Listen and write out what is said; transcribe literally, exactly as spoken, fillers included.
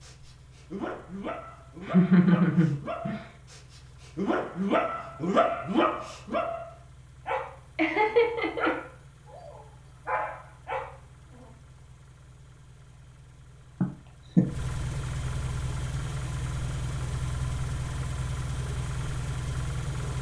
(no speech)